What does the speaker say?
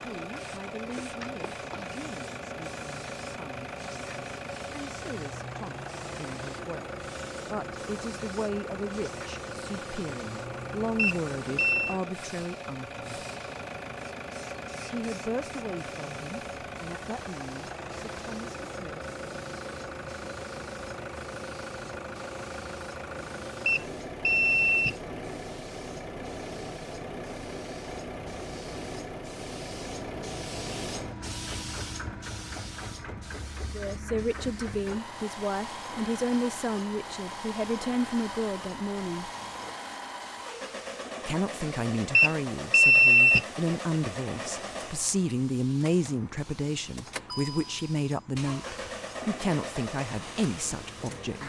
He, I believe he is, really speaking science. And so is Thomas in his work. But it is the way of a rich, superior, long-worded, arbitrary uncle. He had burst away from him, and at that moment Sir Thomas appeared. Sir Richard Devine, his wife, and his only son, Richard, who had returned from abroad that morning. "I cannot think I mean to hurry you," said he, in an under voice, perceiving the amazing trepidation with which she made up the note. "You cannot think I have any such object."